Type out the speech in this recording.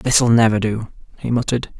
"This'll never do," he muttered.